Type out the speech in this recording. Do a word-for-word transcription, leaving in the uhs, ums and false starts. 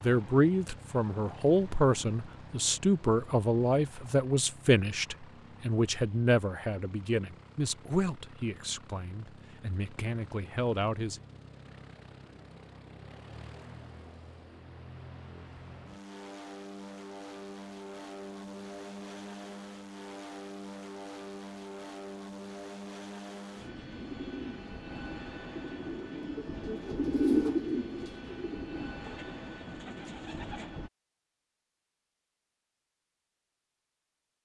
There breathed from her whole person the stupor of a life that was finished, and which had never had a beginning. "Miss Gwilt!" he exclaimed, and mechanically held out his